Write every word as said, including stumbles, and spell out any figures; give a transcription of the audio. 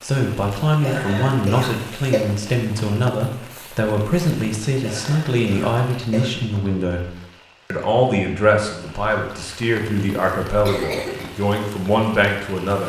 So, by climbing from one knotted clinging stem to another, they were presently seated snugly in the ivied niche in the window. All the address of the pilot to steer through the archipelago, going from one bank to another,